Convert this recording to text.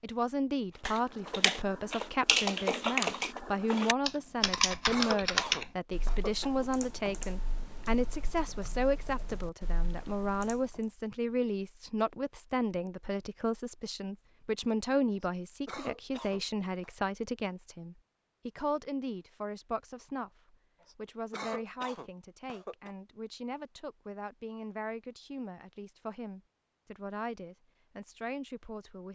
It was indeed partly for the purpose of capturing this man, by whom one of the senate had been murdered, that the expedition was undertaken, and its success was so acceptable to them that Morano was instantly released, notwithstanding the political suspicions which Montoni by his secret accusation had excited against him. He called indeed for his box of snuff, which was a very high thing to take, and which he never took without being in very good humour, at least for him. Did what I did, and strange reports were